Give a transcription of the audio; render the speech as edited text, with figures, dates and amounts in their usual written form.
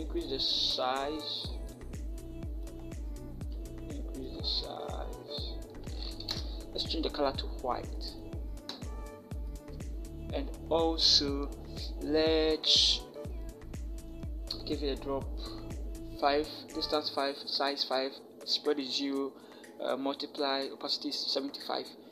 Increase the size. Let's change the color to white. And also let's give it a drop 5, distance 5, size 5, spread is 0, multiply, opacity is 75.